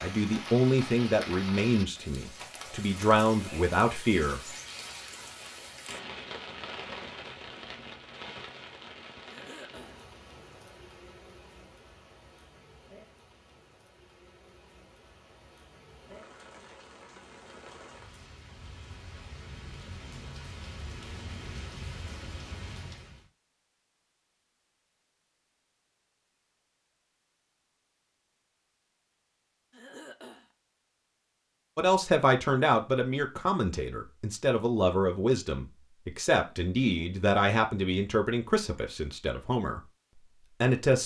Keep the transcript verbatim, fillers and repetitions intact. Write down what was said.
I do the only thing that remains to me, to be drowned without fear. What else have I turned out but a mere commentator, instead of a lover of wisdom? Except, indeed, that I happen to be interpreting Chrysippus instead of Homer. Anytus